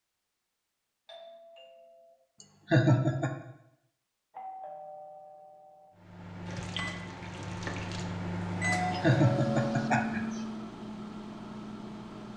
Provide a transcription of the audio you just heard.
(no speech)